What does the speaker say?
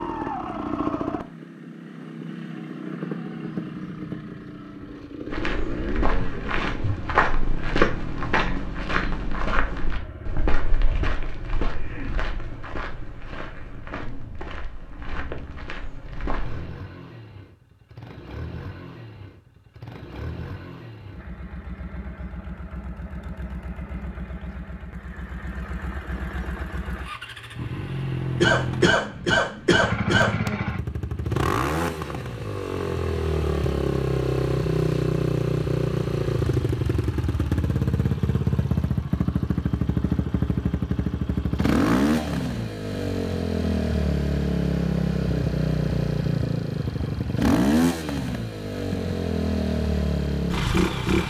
(no speech)